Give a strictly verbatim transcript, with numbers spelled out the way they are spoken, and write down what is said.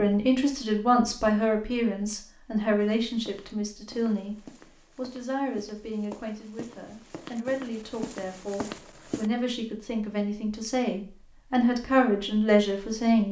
and interested at once by her appearance and her relationship to Mister Tilney, was desirous of being acquainted with her, and readily talked therefore, whenever she could think of anything to say, and had courage and leisure for saying it.